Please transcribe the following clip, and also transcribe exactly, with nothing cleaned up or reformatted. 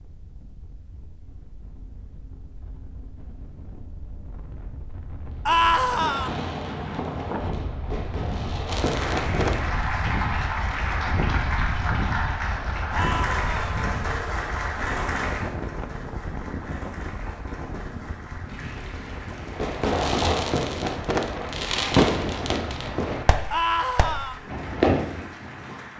Ah! Ah!